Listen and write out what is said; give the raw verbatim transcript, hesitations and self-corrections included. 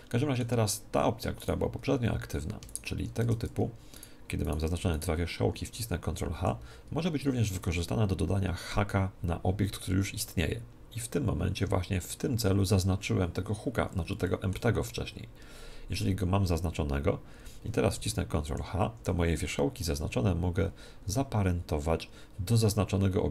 W każdym razie teraz ta opcja, która była poprzednio aktywna, czyli tego typu, kiedy mam zaznaczone dwa wierzchołki, wcisnę kontrol H, może być również wykorzystana do dodania haka na obiekt, który już istnieje. I w tym momencie, właśnie w tym celu zaznaczyłem tego hooka, znaczy tego emptego wcześniej. Jeżeli go mam zaznaczonego i teraz wcisnę kontrol H, to moje wierzchołki zaznaczone mogę zaparentować do zaznaczonego